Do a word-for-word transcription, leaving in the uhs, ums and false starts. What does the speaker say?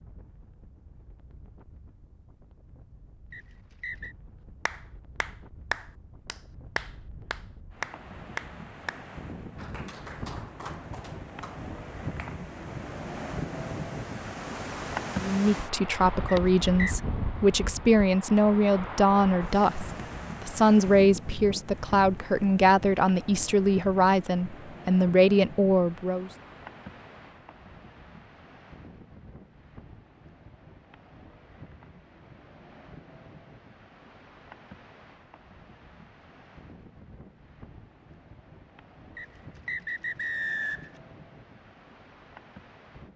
Unique to tropical regions, which experience no real dawn or dusk. The sun's rays pierced the cloud curtain gathered on the easterly horizon, and the radiant orb rose.